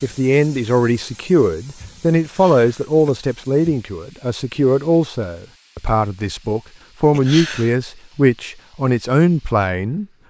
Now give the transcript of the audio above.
If the end is already secured, then it follows that all the steps leading to it are secured also. A part of this book form a nucleus which, on its own plane,